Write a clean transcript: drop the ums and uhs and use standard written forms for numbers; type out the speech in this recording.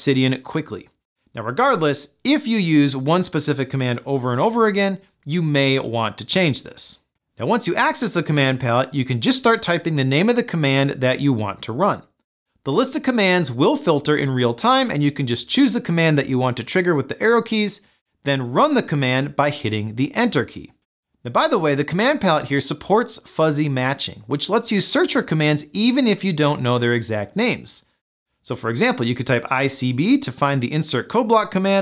Obsidian quickly. Now, regardless, if you use one specific command over and over again, you may want to change this. Now, once you access the command palette, you can just start typing the name of the command that you want to run. The list of commands will filter in real time, and you can just choose the command that you want to trigger with the arrow keys, then run the command by hitting the Enter key. Now, by the way, the command palette here supports fuzzy matching, which lets you search for commands even if you don't know their exact names. So for example, you could type ICB to find the insert code block command,